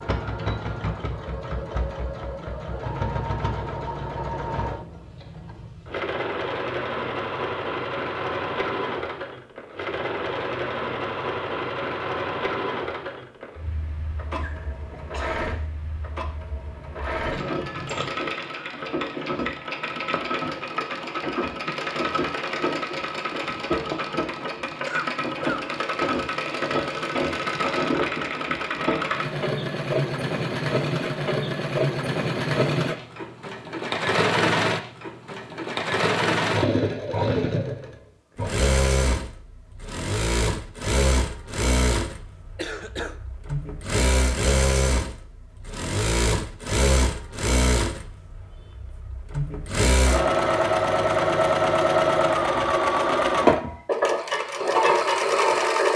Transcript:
(no speech)